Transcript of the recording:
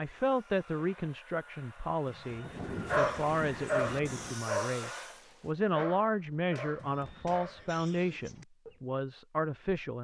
I felt that the Reconstruction policy, as far as it related to my race, was in a large measure on a false foundation, was artificial